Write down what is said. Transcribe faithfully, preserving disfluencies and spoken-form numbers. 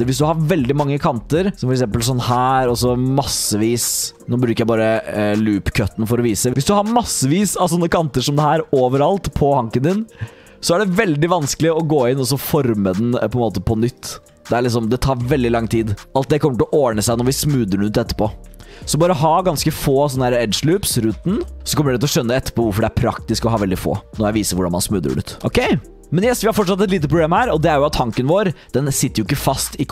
Hvis du har veldig mange kanter, som for eksempel sånn her, og så massevis, nå bruker jeg bare eh, loop-cutten for å vise. Hvis du har massevis av sånne kanter som det her overalt på hanken din, så er det veldig vanskelig å gå inn og så forme den på en måte på nytt. Det er liksom, det tar veldig lang tid. Alt det kommer til å ordne seg når vi smoother den ut etterpå. Så bare ha ganske få sånne her edge loops rundt den, så kommer dere til å skjønne etterpå hvorfor det er praktisk å ha veldig få, når jeg viser hvordan man smoother det ut. Ok? Men yes, vi har fortsatt et lite problem her, og det er jo at hanken vår, den sitter jo ikke fast i